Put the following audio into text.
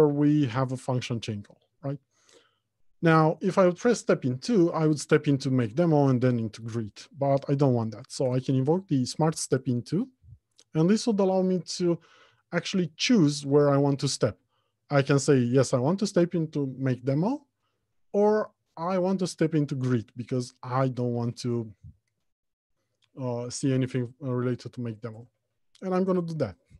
we have a function chain call, right? Now, if I would press step into, I would step into make demo and then into greet, but I don't want that. So I can invoke the smart step into, and this would allow me to actually choose where I want to step. I can say, yes, I want to step into make demo, or I want to step into greet because I don't want to see anything related to make demo. And I'm going to do that.